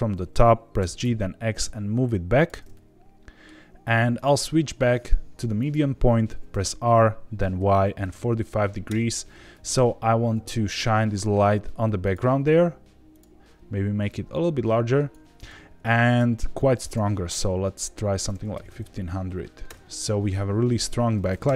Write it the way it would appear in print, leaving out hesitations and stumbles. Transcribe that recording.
from the top, press G, then X, and move it back. And I'll switch back to the median point, press R, then Y, and 45 degrees. So I want to shine this light on the background there. Maybe make it a little bit larger and quite stronger. So let's try something like 1500. So we have a really strong backlight.